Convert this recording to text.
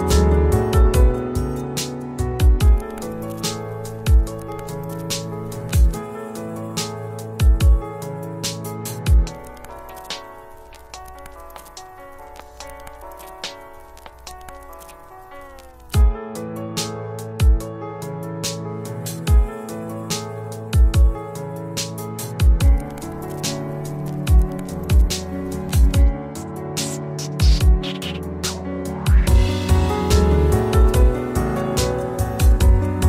(no speech)